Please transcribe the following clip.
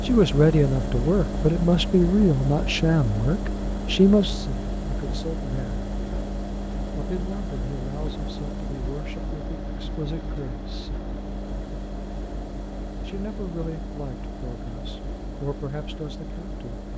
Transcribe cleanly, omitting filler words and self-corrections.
She was ready enough to work, but it must be real, not sham work. She must see. He could so command. Of his wanted, he allows himself to be worshipped with the exquisite grace. She never really liked Dorcas, or perhaps doesn't account to.